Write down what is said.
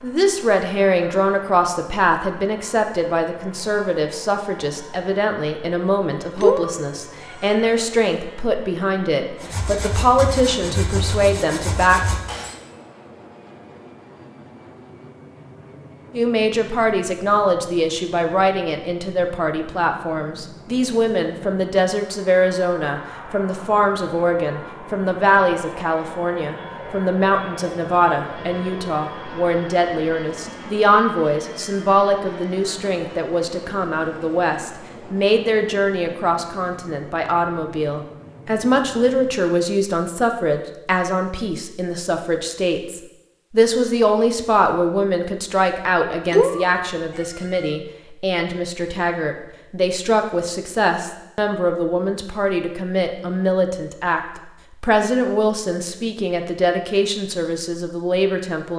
This red herring drawn across the path had been accepted by the conservative suffragists evidently in a moment of hopelessness, and their strength put behind it, but the politicians who persuade them to back two major parties acknowledged the issue by writing it into their party platforms. These women, from the deserts of Arizona, from the farms of Oregon, from the valleys of California, from the mountains of Nevada and Utah, were in deadly earnest. The envoys, symbolic of the new strength that was to come out of the West, made their journey across continent by automobile. As much literature was used on suffrage as on peace in the suffrage states. This was the only spot where women could strike out against the action of this committee and Mr. Taggart. They struck with success a member of the Woman's Party to commit a militant act. President Wilson, speaking at the dedication services of the Labor Temple